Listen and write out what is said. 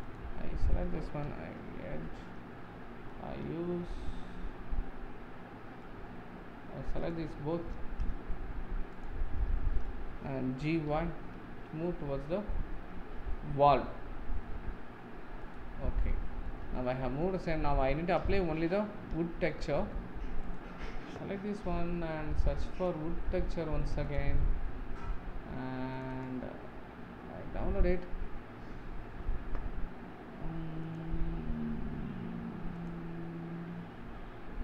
I select this one, I select these both and GY to move towards the wall. Okay, now I have moved the same. Now I need to apply only the wood texture. Select this one and search for wood texture once again, and I download it.